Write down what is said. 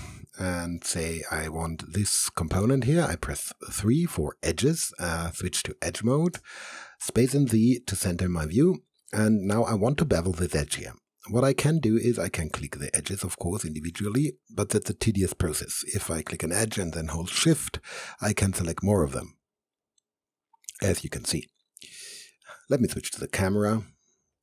and say I want this component here. I press 3 for edges, switch to edge mode, space and Z to center my view, and now I want to bevel this edge here. What I can do is I can click the edges, of course, individually, but that's a tedious process. If I click an edge and then hold Shift, I can select more of them, as you can see. Let me switch to the camera.